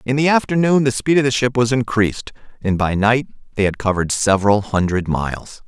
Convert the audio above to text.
In the afternoon, the speed of the ship was increased, and by night, they had covered several hundred miles.